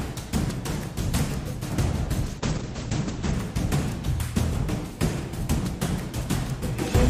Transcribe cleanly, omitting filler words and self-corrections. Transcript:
(no speech)